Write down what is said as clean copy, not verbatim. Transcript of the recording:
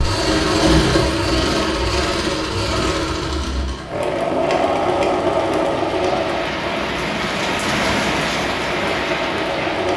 (no speech)